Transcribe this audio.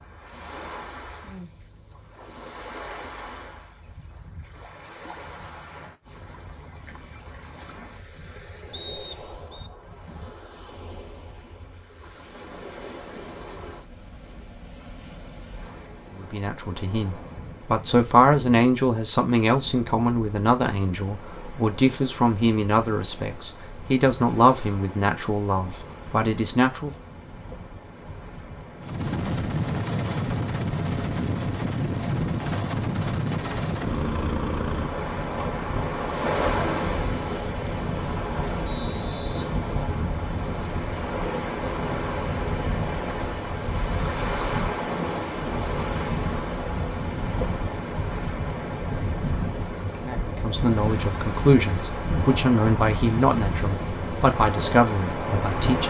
음. Would be natural to him. But so far as an angel has something else in common with another angel, or differs from him in other respects, he does not love him with natural love. But it is natural. The knowledge of conclusions, which are known by him not naturally, but by discovery, or by teaching.